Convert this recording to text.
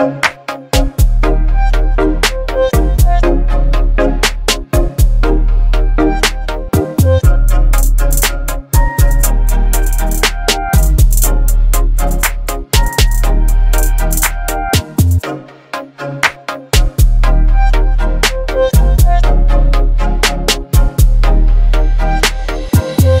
(no speech)